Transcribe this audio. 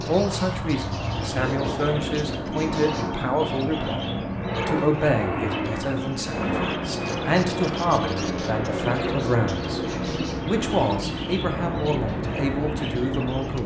all such reasons Samuel furnishes a pointed and powerful reply. To obey is better than sacrifice, and to hearken than the fat of rams. Which was Abraham or Lot able to do the more good?